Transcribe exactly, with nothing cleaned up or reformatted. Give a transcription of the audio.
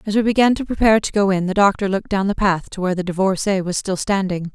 As we began to prepare to go in, the doctor looked down the path to where the divorcee was still standing.